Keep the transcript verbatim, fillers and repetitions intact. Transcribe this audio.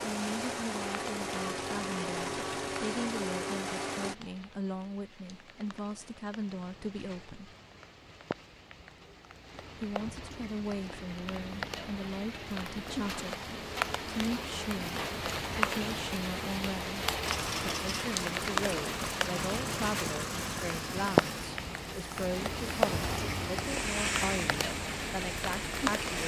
Immediately after the day of cabin door, taking the letter that Courtney along with me and caused the cabin door to be opened. He wanted to get away from the room and the light parted chatter to make sure that he was sure already. But Mister Winter Road, like all travellers in strange lands, is prone to comment little more highly than exact accuracy